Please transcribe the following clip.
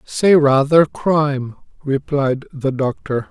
"Say rather crime," replied the doctor.